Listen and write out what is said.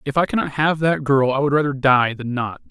If I cannot have that girl, I would rather die than not.